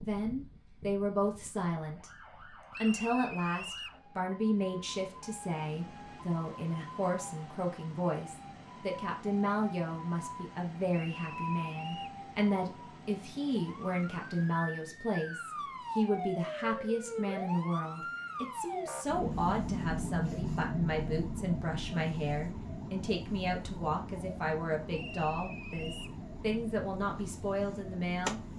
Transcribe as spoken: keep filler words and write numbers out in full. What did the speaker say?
Then they were both silent, until at last Barnaby made shift to say, though in a hoarse and croaking voice, that Captain Malyoe must be a very happy man, and that if he were in Captain Malyoe's place, he would be the happiest man in the world. It seems so odd to have somebody button my boots and brush my hair and take me out to walk as if I were a big doll, viz, things that will not be spoiled in the mail,